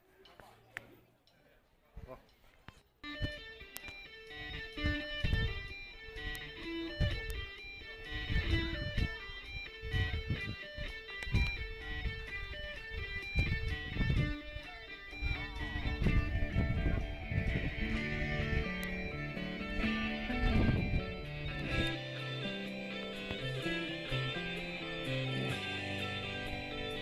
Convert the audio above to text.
(no speech)